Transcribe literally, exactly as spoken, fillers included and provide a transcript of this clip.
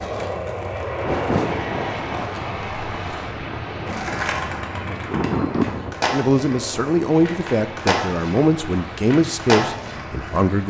Cannibalism is certainly owing to the fact that there are moments when game is scarce and hunger